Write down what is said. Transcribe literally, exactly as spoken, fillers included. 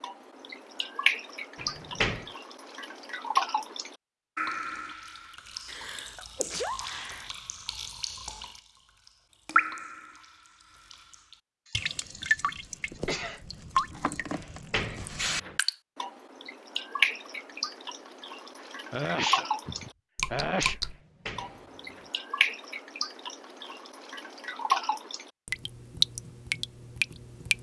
Ash. Ash.